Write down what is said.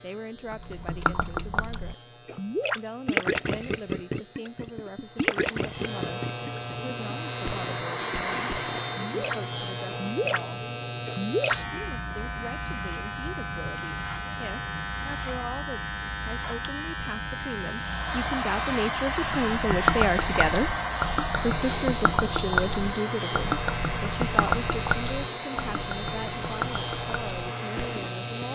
They were interrupted by the entrance of Margaret, and Elinor was then at liberty to think over the representations of her mother, who acknowledged the probability of marriage, and spoke but addressing to all. "You must think wretchedly indeed of Willoughby, if, after all that has openly passed between them, you can doubt the nature of the terms on which they are together." Her sister's affliction was indubitable, but she thought with the tenderest compassion of that violent sorrow which Marianne was in all